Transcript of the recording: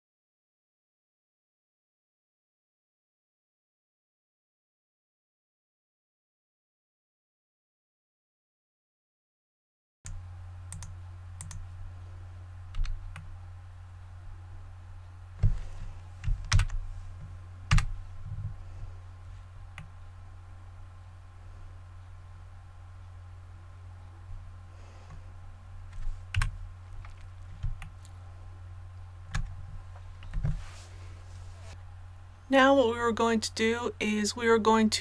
Now what we are going to do is we are going